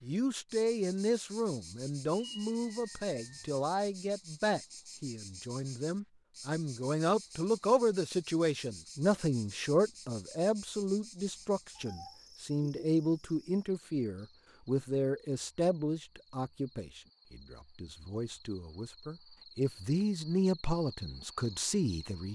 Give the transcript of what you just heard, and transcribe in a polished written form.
You stay in this room and don't move a peg till I get back," he enjoined them. "I'm going out to look over the situation." Nothing short of absolute destruction seemed able to interfere with their established occupation. He dropped his voice to a whisper. "If these Neapolitans could see the